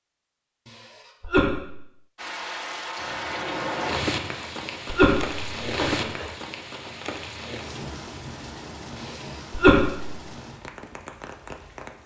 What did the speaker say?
Yes, yes.